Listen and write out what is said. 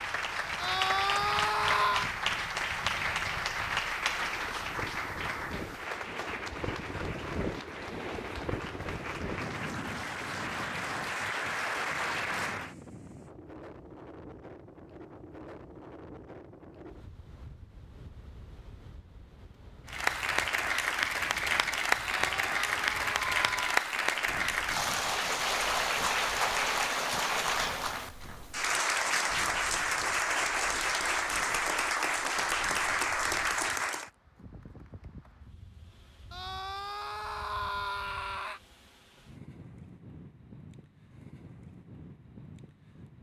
(no speech)